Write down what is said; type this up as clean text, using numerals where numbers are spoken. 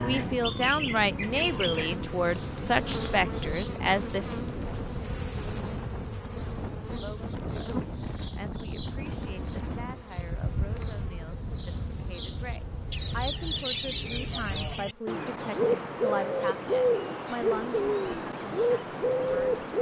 We feel downright neighborly toward such spectres as the Logan's Run, and we appreciate the satire of Rose O'Neill's sophisticated Ray. I have been tortured 3 times by police detectives till I was half dead. My lungs and liver have been cut, burned,